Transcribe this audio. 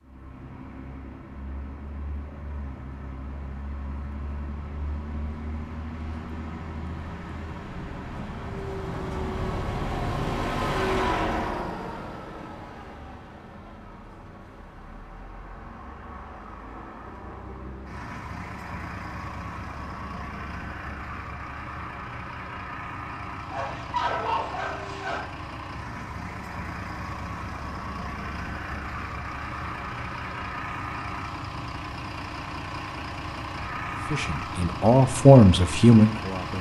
In all forms of human cooperation.